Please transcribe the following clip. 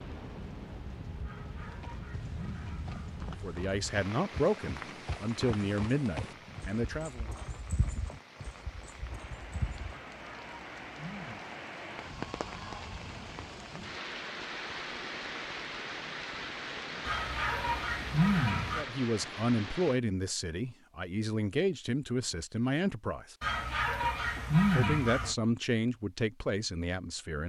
For the ice had not broken until near midnight, and the traveler... He was unemployed in this city. I easily engaged him to assist in my enterprise, hoping that some change would take place in the atmosphere